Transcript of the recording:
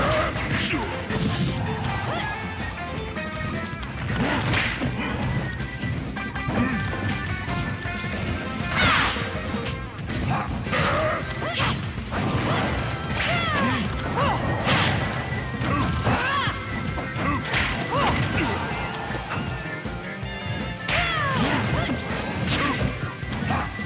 (no speech)